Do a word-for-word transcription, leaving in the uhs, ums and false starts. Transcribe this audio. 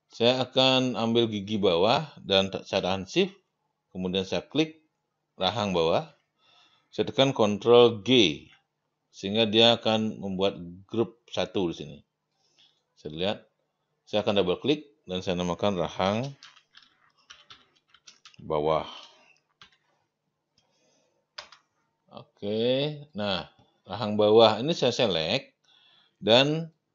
Saya akan ambil gigi bawah dan saya tahan shift, kemudian saya klik rahang bawah. Saya tekan Ctrl G, sehingga dia akan membuat grup satu di sini. Saya lihat, saya akan double klik dan saya namakan rahang bawah. Oke, nah rahang bawah ini saya select dan